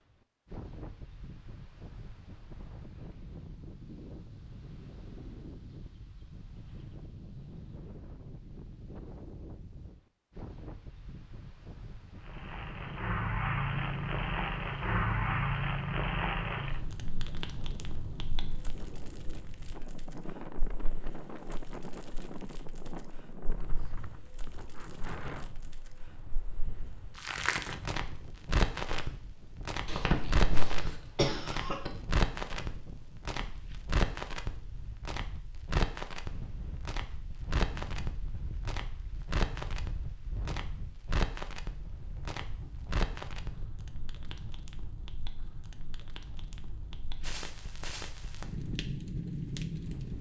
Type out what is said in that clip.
(no speech)